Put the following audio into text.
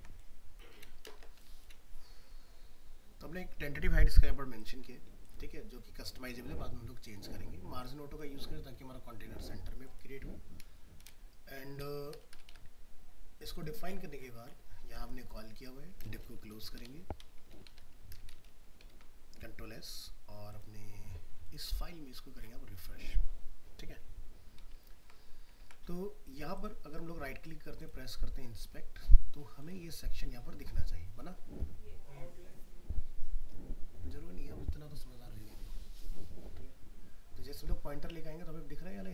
तो हमने एक टेंटेटिव हाइट इसका यहाँ पर मेंशन किया, ठीक है, जो कि कस्टमाइजेबल है, बाद में हम लोग चेंज करेंगे। मार्जिन ऑटो का यूज़ करें ताकि हमारा कंटेनर सेंटर में क्रिएट हो। एंड इसको डिफाइन करने के बाद यहाँ हमने कॉल किया हुआ है, डिफ को क्लोज करेंगे, कंट्रोल एस, और अपने इस फाइल में इसको करेंगे आप रिफ्रेश, ठीक है। तो यहाँ पर अगर हम लोग राइट क्लिक करते हैं, प्रेस करते हैं इंस्पेक्ट, तो हमें ये सेक्शन यहाँ पर दिखना चाहिए, बना? जरूरी नहीं है, अब इतना तो समझदार हो जाएंगे। तो जैसे हम लोग पॉइंटर लेके आएंगे तो हमें दिख रहा है या नहीं?